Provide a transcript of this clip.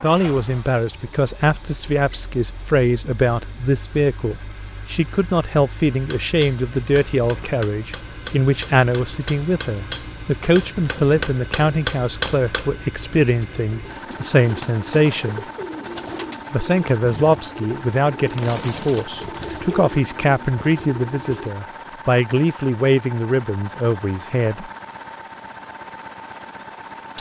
Carly was embarrassed because after Sviazhsky's phrase about this vehicle, she could not help feeling ashamed of the dirty old carriage in which Anna was sitting with her. The coachman Philip and the counting-house clerk were experiencing the same sensation. Vasenka Veslovsky, without getting out his horse, took off his cap and greeted the visitor by gleefully waving the ribbons over his head.